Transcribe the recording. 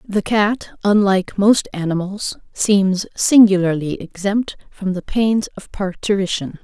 The cat, unlike most animals, seems singularly exempt from the pains of parturition.